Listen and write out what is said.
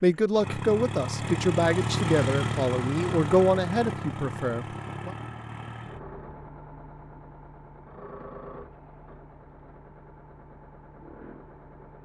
May good luck go with us. Get your baggage together and follow me, or go on ahead if you prefer.